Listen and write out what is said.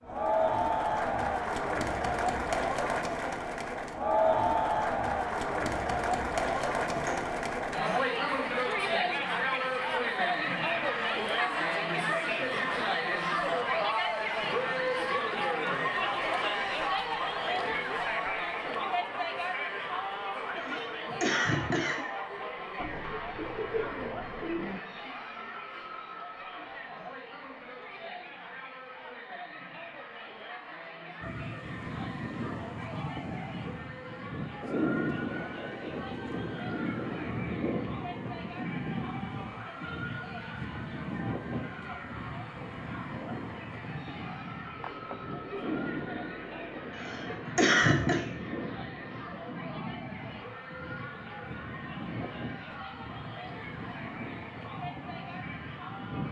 (no speech)